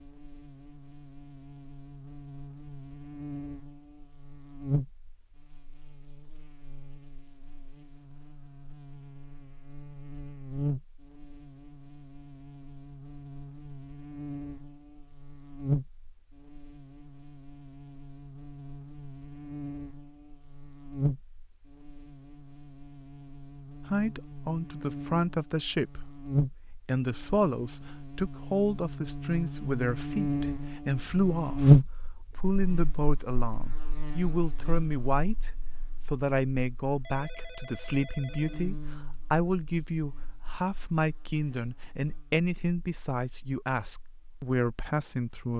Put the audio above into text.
Tied onto the front of the ship, and the swallows took hold of the strings with their feet and flew off, pulling the boat along. "You will turn me white, so that I may go back to the Sleeping Beauty? I will give you half my kingdom and anything besides you ask." "We're passing through